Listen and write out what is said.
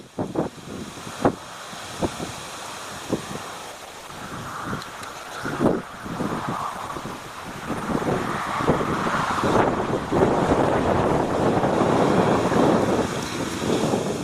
(no speech)